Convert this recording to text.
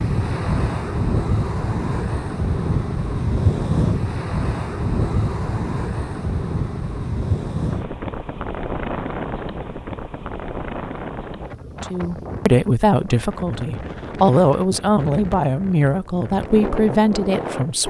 It without difficulty, although it was only by a miracle that we prevented it from